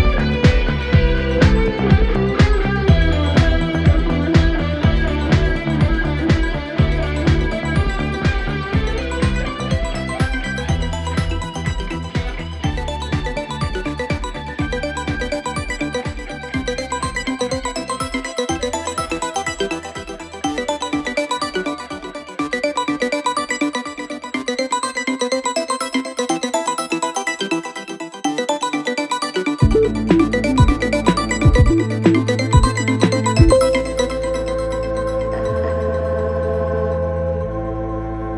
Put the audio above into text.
(no speech)